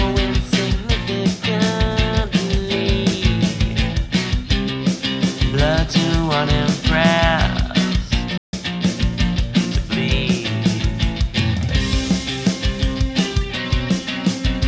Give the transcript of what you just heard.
(no speech)